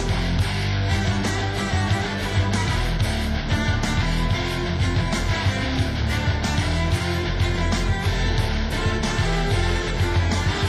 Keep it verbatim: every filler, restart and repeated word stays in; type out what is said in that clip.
(no speech)